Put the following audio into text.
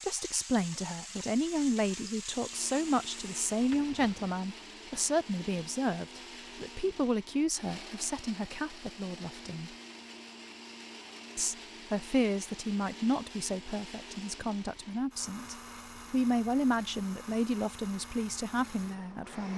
Just explain to her that any young lady who talks so much to the same young gentleman will certainly be observed, that people will accuse her of setting her cap at Lord Lufton. Her fears that he might not be so perfect in his conduct when absent, we may well imagine that Lady Lufton was pleased to have him there at Framley